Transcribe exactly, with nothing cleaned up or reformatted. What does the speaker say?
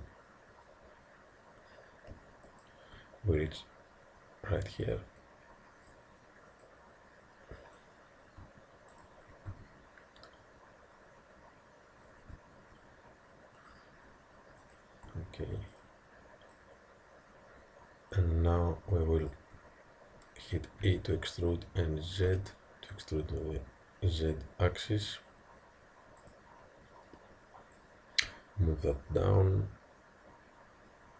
where it's right here. Okay, and now we will hit E to extrude and Z to extrude the Z axis. Move that down.